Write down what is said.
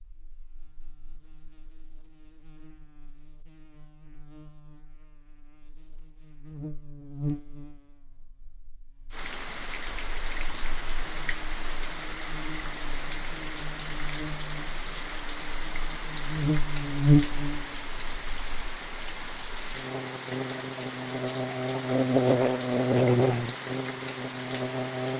(no speech)